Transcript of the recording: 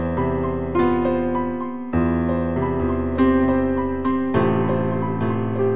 (no speech)